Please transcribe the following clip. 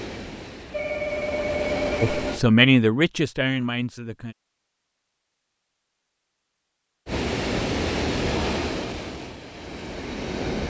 So many of the richest iron mines of the country.